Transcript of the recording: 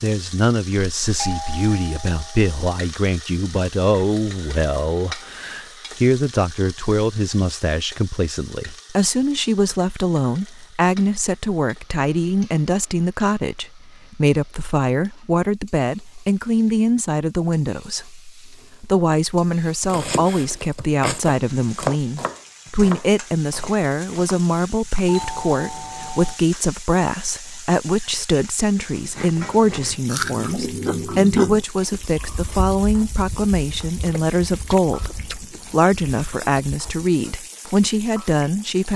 There's none of your sissy beauty about Bill, I grant you, but oh, well. Here the doctor twirled his mustache complacently. As soon as she was left alone, Agnes set to work tidying and dusting the cottage, made up the fire, watered the bed, and cleaned the inside of the windows. The wise woman herself always kept the outside of them clean. Between it and the square was a marble-paved court with gates of brass, at which stood sentries in gorgeous uniforms, and to which was affixed the following proclamation in letters of gold, large enough for Agnes to read. When she had done, she